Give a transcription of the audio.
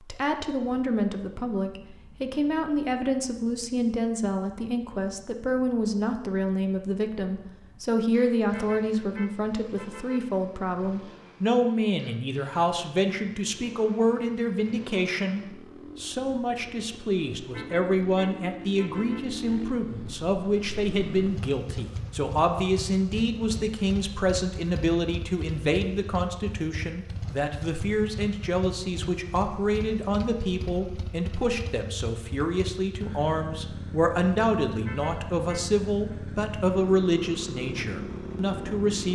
To add to the wonderment of the public, it came out in the evidence of Lucien Denzel at the inquest that Berwin was not the real name of the victim, so here the authorities were confronted with a threefold problem. No man in either house ventured to speak a word in their vindication, so much displeased was everyone at the egregious imprudence of which they had been guilty. So obvious indeed was the king's present inability to invade the Constitution, that the fears and jealousies which operated on the people and pushed them so furiously to arms were undoubtedly not of a civil but of a religious nature, enough to receive